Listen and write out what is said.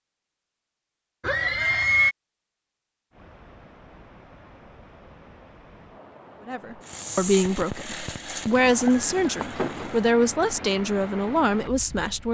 whatever, or being broken. Whereas in the surgery, where there was less danger of an alarm, it was smashed